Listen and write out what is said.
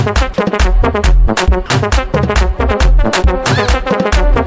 (no speech)